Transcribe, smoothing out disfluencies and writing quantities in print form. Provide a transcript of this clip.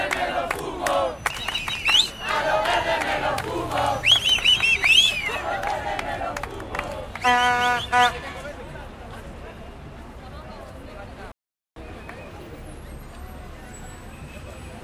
(no speech)